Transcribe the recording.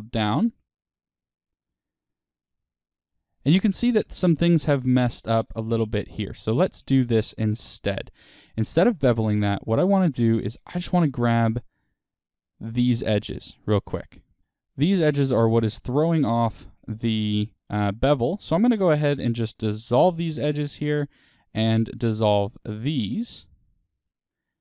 down. And you can see that some things have messed up a little bit here. So let's do this instead. Instead of beveling that, what I want to do is I just want to grab these edges real quick. These edges are what is throwing off the bevel. So I'm going to go ahead and just dissolve these edges here and dissolve these.